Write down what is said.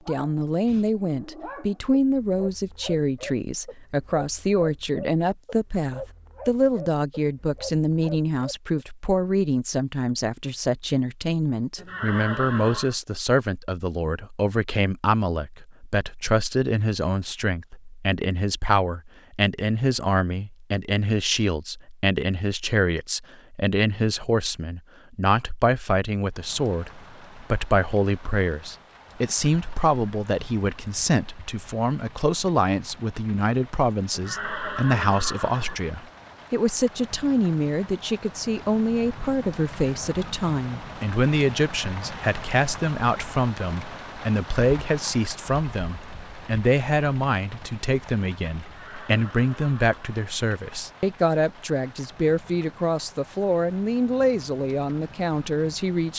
Down the lane they went, between the rows of cherry trees, across the orchard and up the path. The little dog-eared books in the meeting house proved poor reading sometimes after such entertainment. Remember, Moses, the servant of the Lord, overcame Amalek, but trusted in his own strength, and in his power, and in his army, and in his shields, and in his chariots, and in his horsemen, not by fighting with the sword, but by holy prayers. It seemed probable that he would consent to form a close alliance with the United Provinces and the House of Austria. It was such a tiny mirror that she could see only a part of her face at a time. And when the Egyptians had cast them out from them, and the plague had ceased from them, and they had a mind to take them again, and bring them back to their service. He got up, dragged his bare feet across the floor, and leaned lazily on the counter as he reached